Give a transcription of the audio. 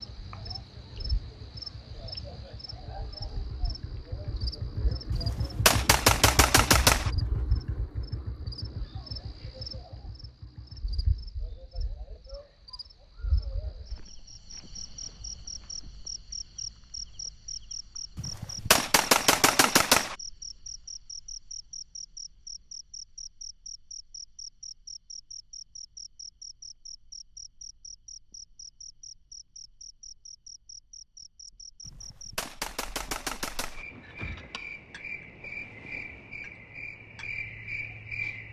(no speech)